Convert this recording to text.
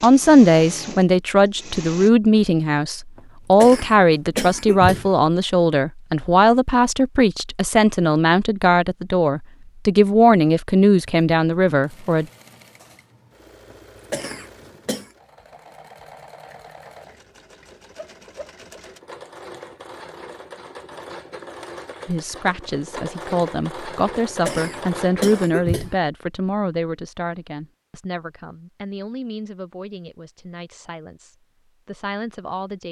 On Sundays, when they trudged to the rude meeting house, all carried the trusty rifle on the shoulder, and while the pastor preached, a sentinel mounted guard at the door to give warning if canoes came down the river or a his scratches, as he called them, got their supper and sent Reuben early to bed, for tomorrow they were to start again. Never come, and the only means of avoiding it was tonight's silence, the silence of all the days